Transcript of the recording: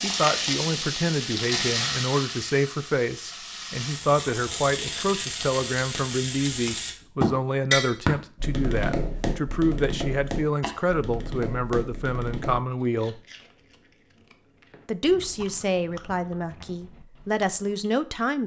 He thought she only pretended to hate him in order to save her face, and he thought that her quite atrocious telegram from Brindisi was only another attempt to do that, to prove that she had feelings credible to a member of the feminine commonweal. "The deuce you say," replied the Marquis. "Let us lose no time.